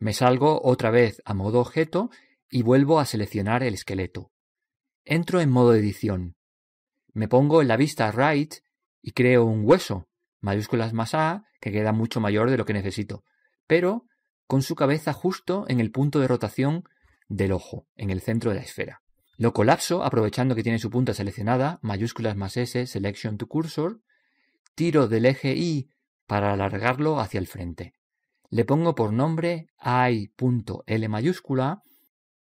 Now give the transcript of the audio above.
Me salgo otra vez a modo objeto y vuelvo a seleccionar el esqueleto. Entro en modo edición. Me pongo en la vista Right y creo un hueso, mayúsculas más A, que queda mucho mayor de lo que necesito, pero con su cabeza justo en el punto de rotación del ojo, en el centro de la esfera. Lo colapso aprovechando que tiene su punta seleccionada, mayúsculas más S, Selection to Cursor, tiro del eje Y para alargarlo hacia el frente. Le pongo por nombre AI.L mayúscula